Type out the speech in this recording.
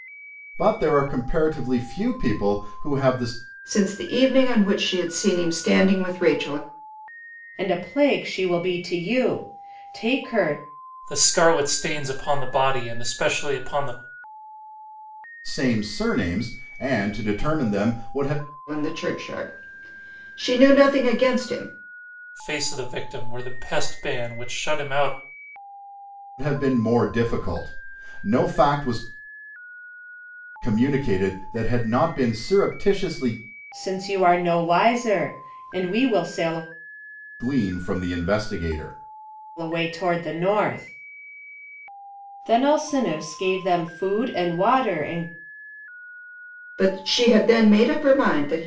But there are comparatively few people who have this. Since the evening on which she had seen him standing with Rachel. And a plague she will be to you. Take her. The scarlet stains upon the body, and especially upon the same surnames, and to determine them would have in the churchyard. She knew nothing against him. Face of the victim were the pest ban which shut him out. Would have been more difficult. No fact was communicated that had not been surreptitiously. Since you are no wiser, and we will sail glean from the investigator. Away toward the north. Then Alcinous gave them food and water, but she had then made up her mind that